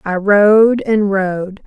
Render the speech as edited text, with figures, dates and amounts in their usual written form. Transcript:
I rode and rode.